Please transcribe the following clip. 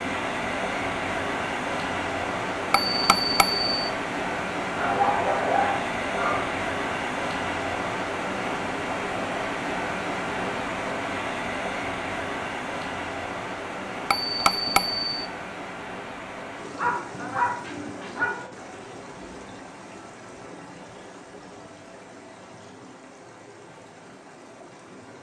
(no speech)